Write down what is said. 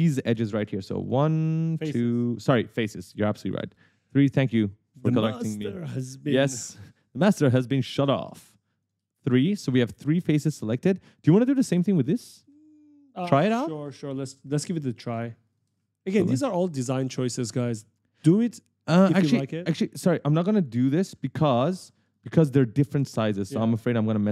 these edges right here. So 1, faces. 2, sorry, faces. You're absolutely right. 3, thank you for collecting me. Yes, the master has been shut off. 3, so we have 3 faces selected. Do you want to do the same thing with this? Try it out? Sure. Let's give it a try. Again, these are all design choices, guys. Do it if you like it. Actually, sorry, I'm not going to do this because they're different sizes. So I'm afraid I'm going to mess